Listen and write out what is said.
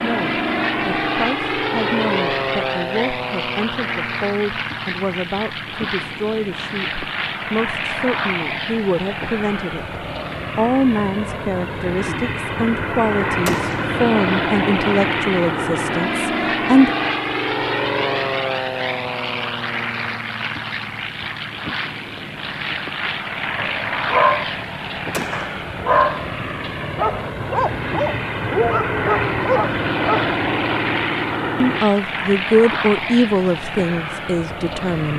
As Christ had known that the wolf had entered the fold and was about to destroy the sheep, most certainly he would have prevented it. All man's characteristics and qualities form an intellectual existence, and of the good or evil of things is determined.